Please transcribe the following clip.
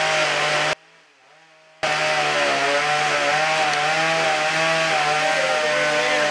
(no speech)